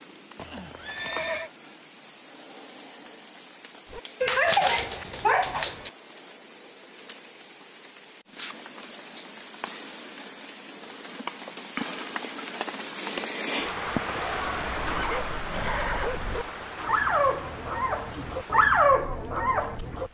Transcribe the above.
(no speech)